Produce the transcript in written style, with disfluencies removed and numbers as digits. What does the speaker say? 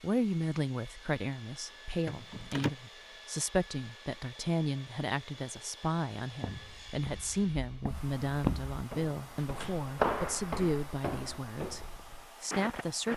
"What are you meddling with?" cried Aramis, pale with anger, suspecting that D'Artagnan had acted as a spy on him, and had seen him with Madame de Longueville and before, but subdued by these words. "Snap the